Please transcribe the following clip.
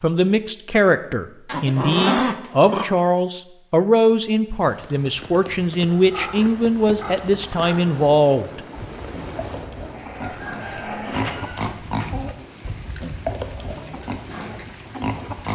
From the mixed character, indeed, of Charles arose in part the misfortunes in which England was at this time involved.